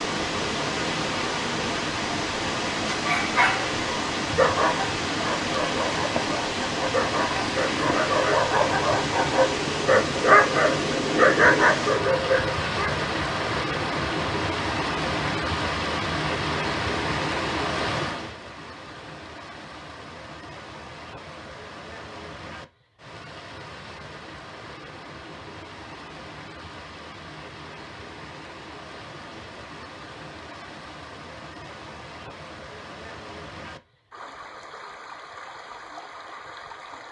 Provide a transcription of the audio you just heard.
(no speech)